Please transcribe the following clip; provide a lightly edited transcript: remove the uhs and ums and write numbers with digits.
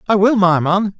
I will, my man.